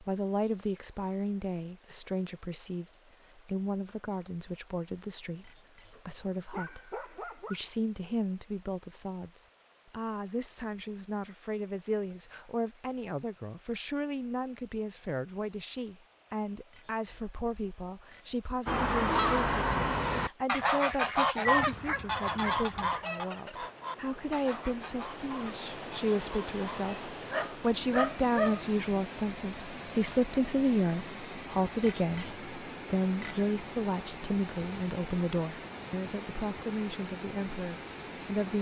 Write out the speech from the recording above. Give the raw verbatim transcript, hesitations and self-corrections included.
By the light of the expiring day, the stranger perceived, in one of the gardens which bordered the street, a sort of hut, which seemed to him to be built of sods. Ah, this time she was not afraid of Aziliez, or of any other girl, for surely none could be as fair and white as she. And as for poor people, she positively hated them, and declared that such lazy creatures had no business in the world. How could I have been so foolish, she whispered to herself. When she went down as usual at sunset, he slipped into the yard, halted again, then raised the latch timidly and opened the door. He heard that the proclamations of the emperor and of the